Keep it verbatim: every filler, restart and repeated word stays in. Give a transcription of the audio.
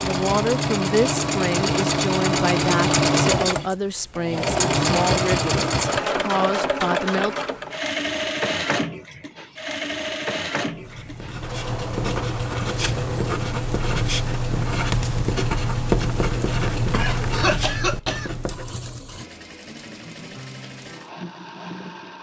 The water from this spring is joined by that of several other springs and small rivulets caused by the melting